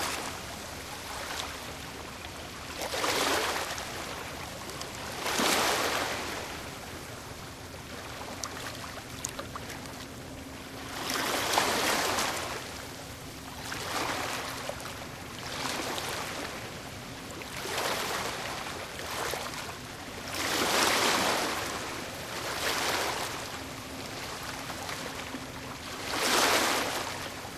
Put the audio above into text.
(no speech)